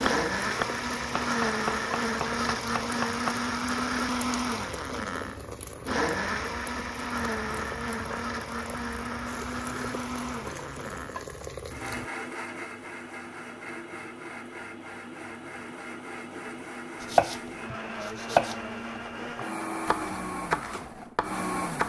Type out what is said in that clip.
(no speech)